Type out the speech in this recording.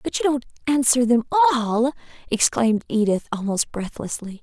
But you don't answer them all," exclaimed Edith almost breathlessly.